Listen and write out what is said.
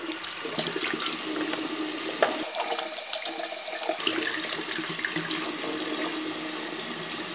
(no speech)